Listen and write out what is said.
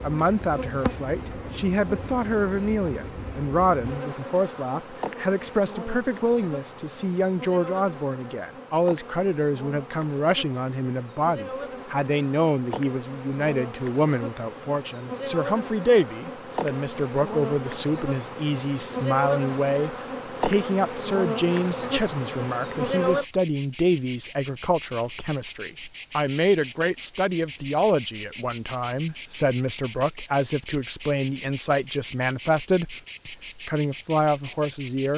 A month after her flight, she had bethought her of Amelia, and Rawdon, with a forced laugh, had expressed a perfect willingness to see young George Osborne again. All his creditors would have come rushing on him in a body, had they known that he was united to a woman without fortune. "Sir Humphrey Davy," said Mr. Brooke over the soup in his easy, smiling way, taking up Sir James Chetham's remark that he was studying Davy's agricultural chemistry. "I made a great study of theology at one time," said Mr. Brooke, as if to explain the insight just manifested, cutting a fly off the horse's ear.